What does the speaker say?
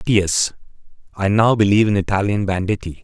P.S. I now believe in Italian banditti.